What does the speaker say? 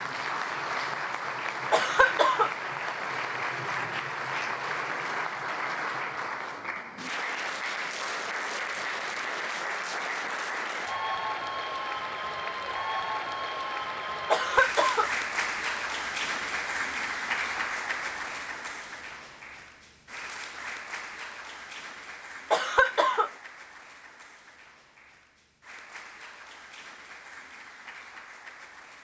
(no speech)